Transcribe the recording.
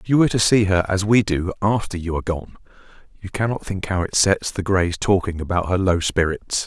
You were to see her as we do after you are gone. You cannot think how it sets the Greys talking about her low spirits.